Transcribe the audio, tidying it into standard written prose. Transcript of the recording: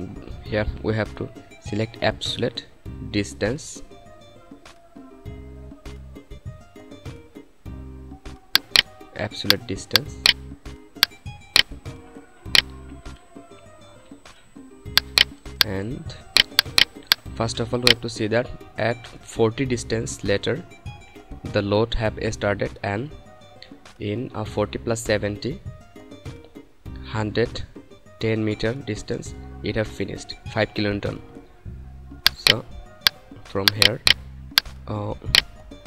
here we have to select absolute distance. Absolute distance. And first of all we have to see that at 40 distance later the load have started, and in a 40 plus 70 110 meter distance it have finished 5 kilonewton. So from here